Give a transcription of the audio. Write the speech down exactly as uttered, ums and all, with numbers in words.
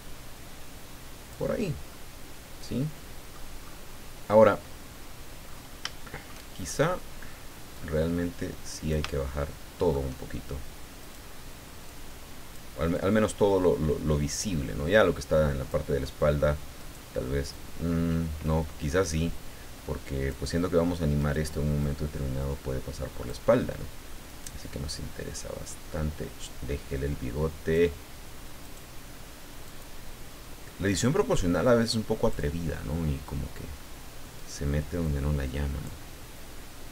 por ahí, ¿sí? Ahora, quizá realmente sí hay que bajar todo un poquito, al, al menos todo lo, lo, lo visible, ¿no? Ya lo que está en la parte de la espalda, tal vez, mmm, no, quizás sí, porque pues siendo que vamos a animar esto en un momento determinado puede pasar por la espalda, ¿no? Así que nos interesa bastante. Déjele el bigote. La edición proporcional a veces es un poco atrevida, ¿no? Y como que se mete donde no la llaman.